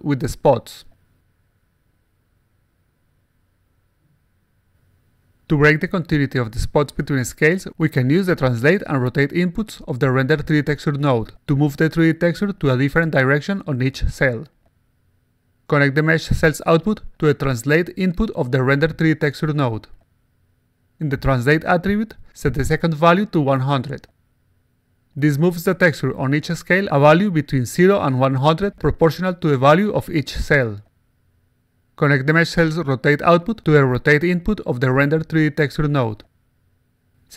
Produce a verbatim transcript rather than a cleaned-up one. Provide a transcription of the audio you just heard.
with the spots. To break the continuity of the spots between scales, we can use the translate and rotate inputs of the render three D texture node to move the three D texture to a different direction on each cell. Connect the mesh cell's output to the translate input of the render three D texture node. In the translate attribute, set the second value to one hundred. This moves the texture on each scale a value between zero and one hundred proportional to the value of each cell. Connect the mesh cell's rotate output to the rotate input of the render three D texture node.